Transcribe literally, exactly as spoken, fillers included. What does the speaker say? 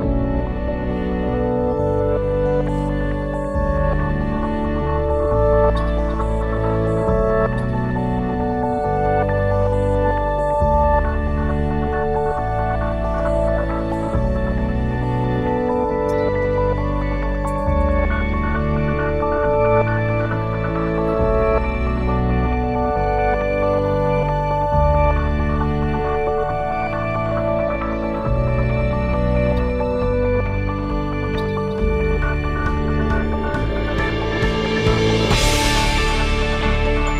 (no speech)